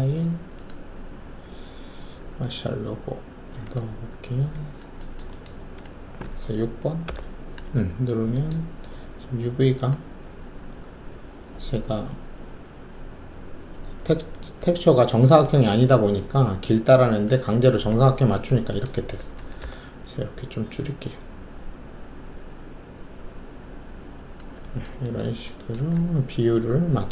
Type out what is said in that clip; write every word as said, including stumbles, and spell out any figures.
마샬 로고 넣어볼게요. 그래서 육 번 음, 누르면 지금 유브이가 제가 텍, 텍스처가 정사각형이 아니다 보니까 길다라는데 강제로 정사각형 맞추니까 이렇게 됐어. 그래서 이렇게 좀 줄일게요. 네, 이런 식으로 비율을 맞춰